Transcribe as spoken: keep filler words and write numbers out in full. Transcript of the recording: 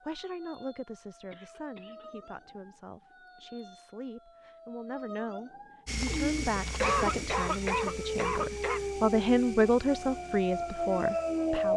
Why should I not look at the sister of the sun? He thought to himself. She is asleep, and will never know. He turned back for the second time and entered the chamber, while the hen wriggled herself free as before. Power.